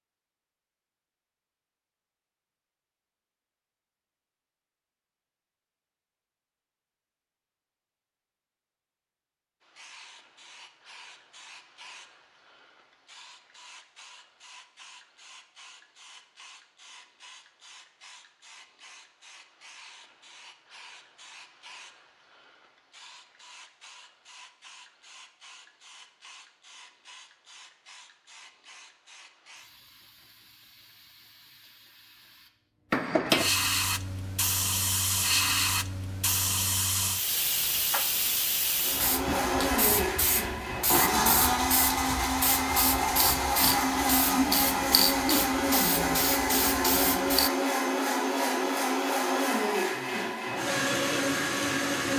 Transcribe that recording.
(no speech)